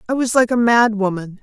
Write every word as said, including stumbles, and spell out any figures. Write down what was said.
I was like a mad woman.